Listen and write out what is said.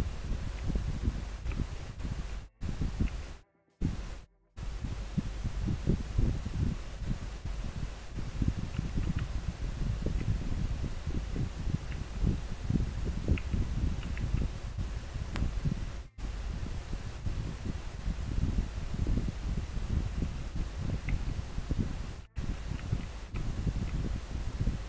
(no speech)